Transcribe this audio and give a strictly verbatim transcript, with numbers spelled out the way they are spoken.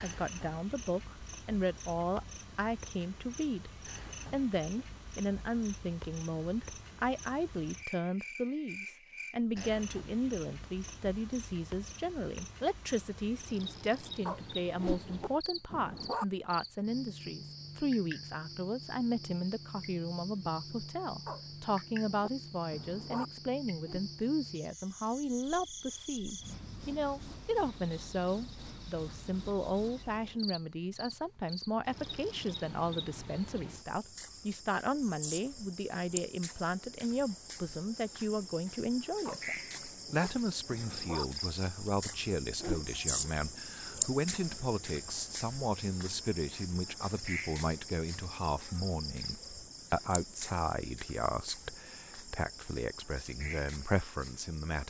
I got down the book and read all I came to read, and then, in an unthinking moment, I idly turned the leaves and began to indolently study diseases generally. Electricity seems destined to play a most important part in the arts and industries. Three weeks afterwards, I met him in the coffee room of a Bath hotel, talking about his voyages and explaining with enthusiasm how he loved the sea. You know, it often is so. Those simple old-fashioned remedies are sometimes more efficacious than all the dispensary stuff. You start on Monday with the idea implanted in your bosom that you are going to enjoy yourself. Latimer Springfield was a rather cheerless, oldish young man who went into politics somewhat in the spirit in which other people might go into half-mourning. Uh, outside, he asked, tactfully expressing his own preference in the matter.